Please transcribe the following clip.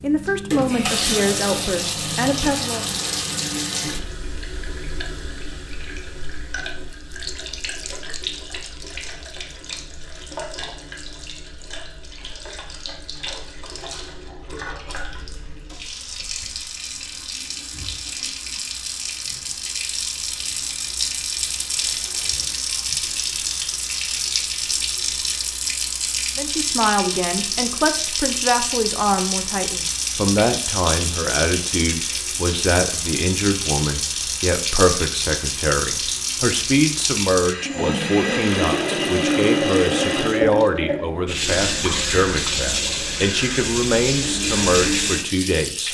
In the first moment of Pierre's outburst, Anna Pavlovna... Then she smiled again and clutched Prince Vasily's arm more tightly. From that time, her attitude was that of the injured woman, yet perfect secretary. Her speed submerged was 14 knots, which gave her a superiority over the fastest German craft, and she could remain submerged for 2 days.